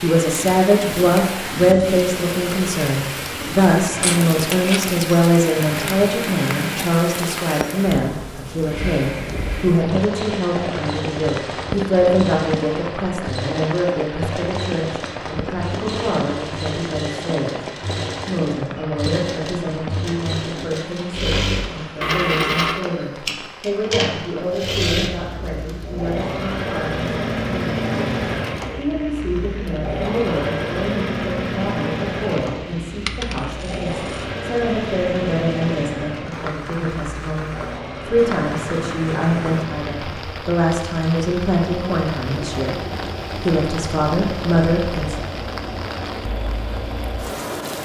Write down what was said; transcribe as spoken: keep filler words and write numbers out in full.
He was a savage, bluff, red-faced looking concern. Thus, in the most earnest as well as in an intelligent manner, Charles described the man, Aquila King, who had hitherto held command of the yoke. He fled from Doctor Jacob Preston, a member of the Episcopal Church, and practical father of twenty slaves. Moon, a lawyer representing two men first in the state, and the ladies in favor. They were young, the older two were about twenty, the younger twenty-five. He had received the command from the Lord to go into the body of the poor and seek the house of Jesus. Sarah had fairly read and listened, according to her testimony. Three times, said she, I have been tired. The last time was in planting corn time this year. He left his father, mother, and son.